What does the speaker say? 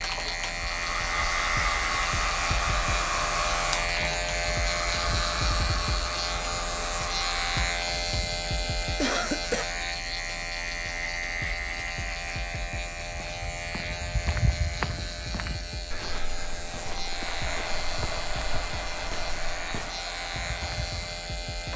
(no speech)